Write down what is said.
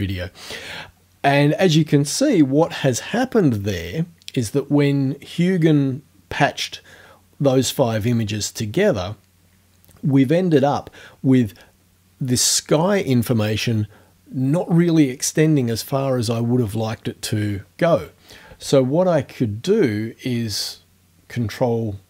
video. And as you can see, what has happened there is that when Hugin patched those 5 images together, we've ended up with this sky information not really extending as far as I would have liked it to go. So what I could do is Control